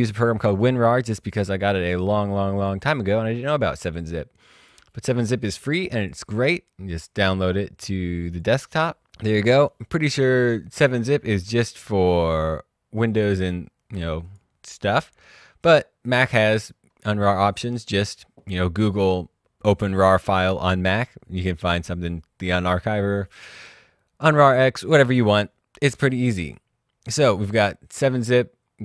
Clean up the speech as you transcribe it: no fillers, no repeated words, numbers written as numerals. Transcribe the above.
use a program called WinRAR just because I got it a long time ago and I didn't know about 7-Zip. But 7-Zip is free and it's great. You just download it to the desktop. There you go. I'm pretty sure 7-Zip is just for Windows and, stuff. But Mac has unRAR options. Just, Google open RAR file on Mac. You can find something, the unarchiver, unRARX, whatever you want. It's pretty easy. So we've got 7-Zip.